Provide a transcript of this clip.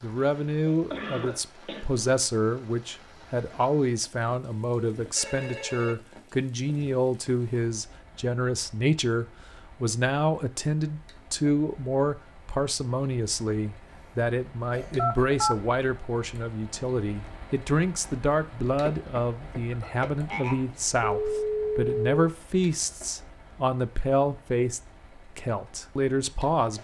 the revenue of its possessor, which had always found a mode of expenditure congenial to his generous nature, was now attended to more parsimoniously, that it might embrace a wider portion of utility. It drinks the dark blood of the inhabitant of the South, but it never feasts on the pale-faced Celt. Laters paused,